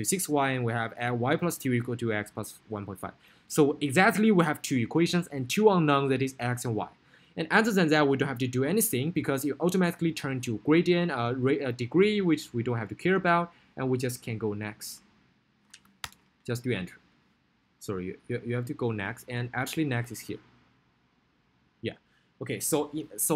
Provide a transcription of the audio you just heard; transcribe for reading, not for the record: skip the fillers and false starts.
6y, and we have y plus 2 equal to x plus 1.5. So exactly we have 2 equations and 2 unknowns, that is x and y. And other than that, we don't have to do anything because it automatically turns to gradient degree, which we don't have to care about, and we just can go next. Just do enter. Sorry, you have to go next, and actually next is here. Yeah. Okay. So